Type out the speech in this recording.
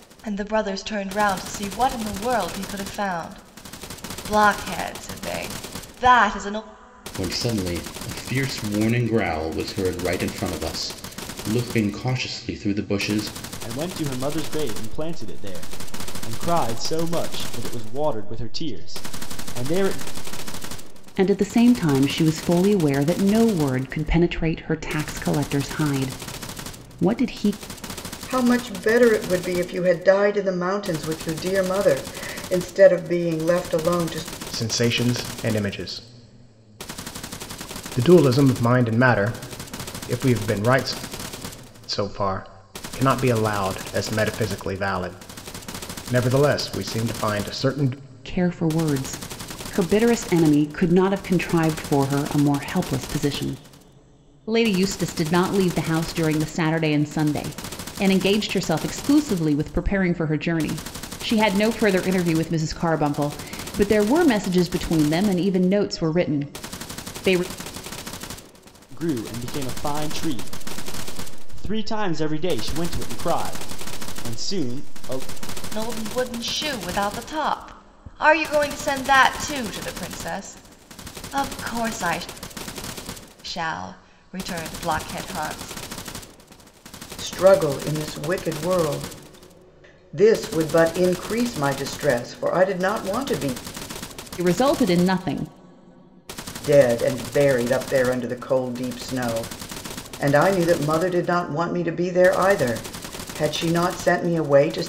and the brothers turned round to see what in the world he could have found. "Blockhead," said they, "that is an old..." When suddenly a fierce warning growl was heard right in front of us. Looking cautiously through the bushes, I went to her mother's grave and planted it there, and cried so much that it was watered with her tears. And there it... And at the same time she was fully aware that no word could penetrate her tax collector's hide. What did he... How much better it would be if you had died in the mountains with your dear mother, instead of being left alone to... Sensations and images. The dualism of mind and matter, if we have been right so far, cannot be allowed as metaphysically valid. Nevertheless, we seem to find a certain... care for words. Her bitterest enemy could not have contrived for her a more helpless position. Lady Eustace did not leave the house during the Saturday and Sunday, and engaged herself exclusively with preparing for her journey. She had no further interview with Mrs. Carbuncle, but there were messages between them, and even notes were written. They grew and became a fine tree. 3 times every day she went to it and cried, and soon an old wooden shoe without the top. Are you going to send that too to the princess? Of course I shall, returned Blockhead Hans. Struggle in this wicked world. This would but increase my distress, for I did not want to be. It resulted in nothing. Dead and buried up there under the cold, deep snow. And I knew that Mother did not want me to be there either. Had she not sent me away to...